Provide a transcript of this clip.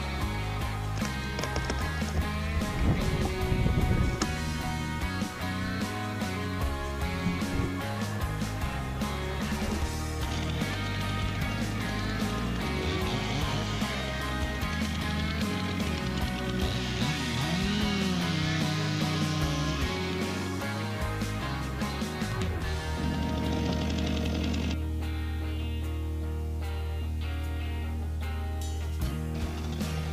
(no speech)